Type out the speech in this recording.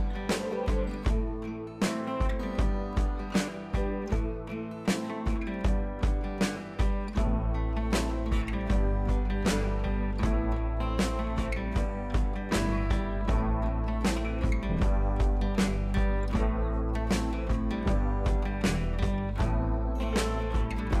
(no speech)